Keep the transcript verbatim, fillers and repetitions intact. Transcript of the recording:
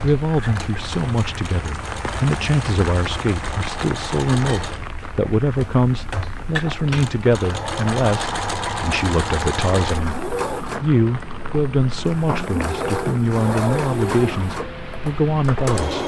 We have all been through so much together, and the chances of our escape are still so remote that whatever comes, let us remain together unless, and she looked up at Tarzan, you, who have done so much for us to whom you are under no obligations, will go on without us.